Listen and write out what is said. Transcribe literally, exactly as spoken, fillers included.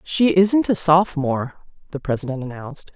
She isn't a sophomore, the president announced.